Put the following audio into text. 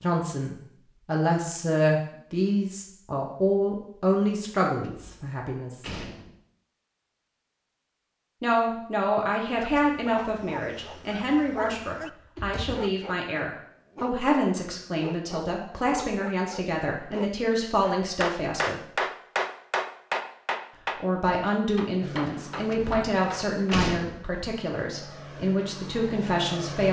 Johnson, alas, sir, these are all only struggles for happiness. No, I have had enough of marriage, and Henry Rushbrook. I shall leave my heir. Oh, heavens! Exclaimed Matilda, clasping her hands together, and the tears falling still faster. Or by undue influence, and we pointed out certain minor particulars in which the two confessions failed